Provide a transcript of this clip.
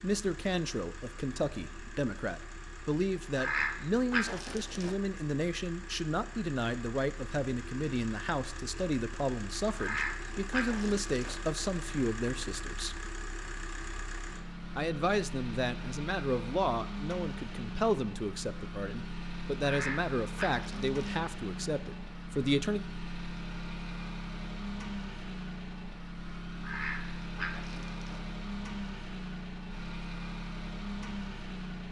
Mr. Cantrill of Kentucky, Democrat, believed that millions of Christian women in the nation should not be denied the right of having a committee in the House to study the problem of suffrage because of the mistakes of some few of their sisters. I advised them that, as a matter of law, no one could compel them to accept the pardon, but that as a matter of fact, they would have to accept it, for the attorney...